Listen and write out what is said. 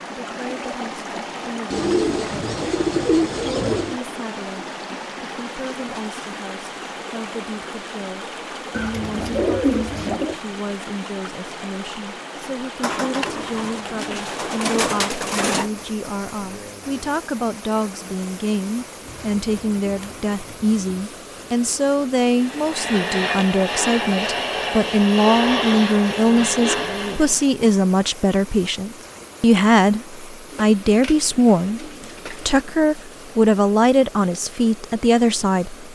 Declare the homestead in the East Satellite, the keeper of an oyster house, held the deep control, and the most important step he was in Joe's estimation. So he concluded to join his brother and go off on the GRR. We talk about dogs being game and taking their death easy, and so they mostly do under excitement, but in long, lingering illnesses, pussy is a much better patient. You had, I dare be sworn, Tucker would have alighted on his feet at the other side